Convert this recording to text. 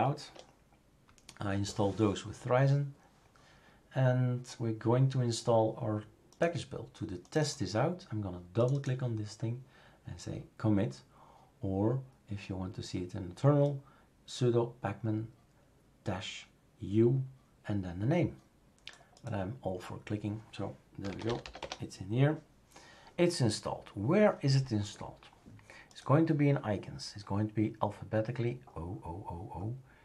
out. I installed those with Thryson, and we're going to install our package build. To test this out, I'm going to double click on this thing and say commit, or if you want to see it in the terminal, sudo pacman-u and then the name. But I'm all for clicking, so there we go, it's in here. It's installed. Where is it installed? It's going to be in icons. It's going to be alphabetically